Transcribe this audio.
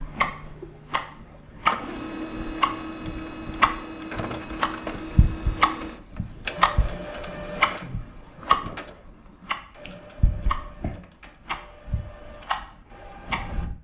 (no speech)